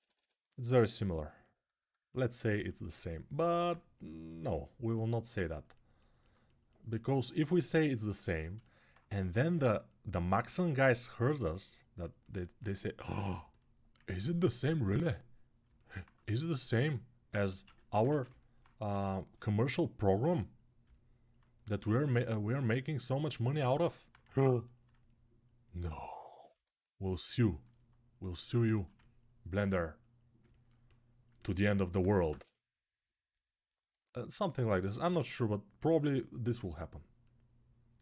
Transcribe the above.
It's very similar. Let's say it's the same, but no, we will not say that. Because if we say it's the same, and then the Maxon guys heard us, that they say, oh, is it the same really? Is it the same as our commercial program that we're making so much money out of? No. We'll sue you, Blender, to the end of the world. Something like this. I'm not sure, but probably this will happen.